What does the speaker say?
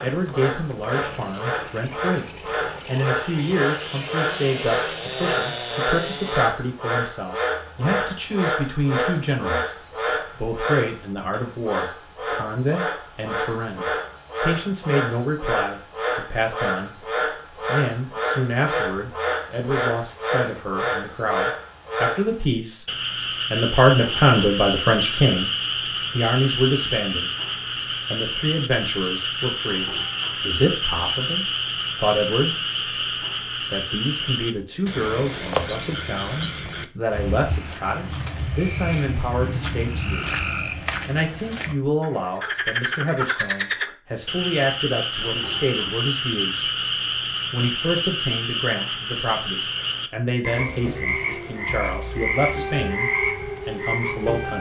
Edward gave him a large farm, rent-free, and in a few years Humphrey saved up sufficient to purchase a property for himself. You have to choose between two generals, both great in the art of war, Condé and Turenne. Patience made no reply, but passed on, and, soon afterward, Edward lost sight of her in the crowd. After the peace, and the pardon of Condé by the French king, the armies were disbanded, and the three adventurers were free. Is it possible, thought Edward, that these can be the two girls in the russet gowns that I left at the cottage? This I am empowered to state to you, and I think you will allow that Mr. Heatherstone has fully acted up to what he stated were his views when he first obtained a grant of the property, and they then hastened to King Charles, who had left Spain and come to the Low Countries.